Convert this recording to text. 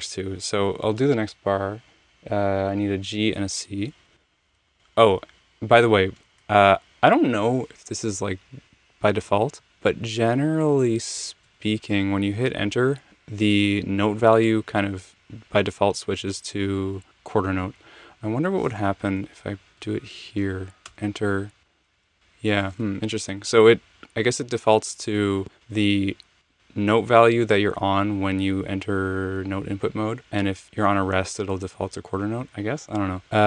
works too. So I'll do the next bar. I need a G and a C. Oh, by the way, I don't know if this is like by default, but generally speaking, when you hit enter, the note value kind of by default switches to quarter note. I wonder what would happen if I do it here. Enter. Yeah, interesting. So I guess it defaults to the note value that you're on when you enter note input mode, and if you're on a rest, it'll default to quarter note, I guess. I don't know.